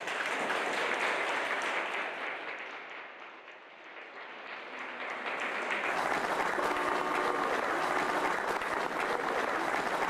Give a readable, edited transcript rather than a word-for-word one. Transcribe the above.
(no speech)